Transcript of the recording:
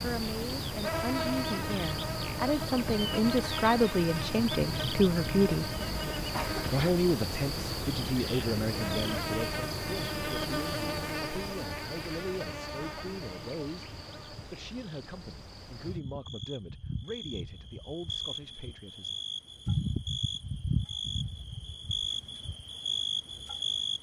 Her amazed and uneasy air added something indescribably enchanting to her beauty. Mahoney was a tense, fidgety, over-American young but she and her company, including Mark McDermott, radiated the old Scottish patriotism.